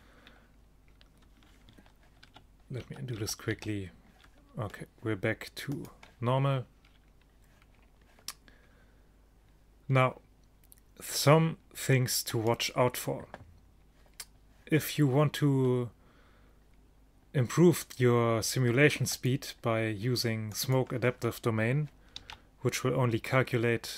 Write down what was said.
Let me do this quickly. Okay, we're back to normal. Now, some things to watch out for. If you want to improve your simulation speed by using Smoke Adaptive Domain, which will only calculate